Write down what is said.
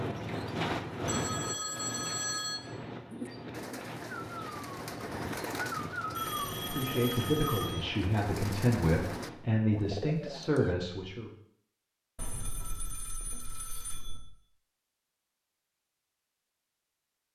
Appreciate the difficulties she had to contend with and the distinct service which her